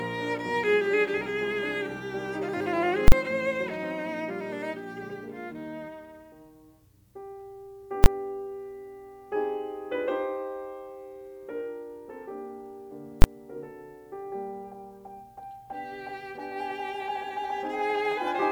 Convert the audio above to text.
(no speech)